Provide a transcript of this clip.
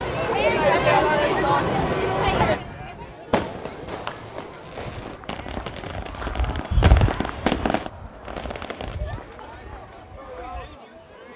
(no speech)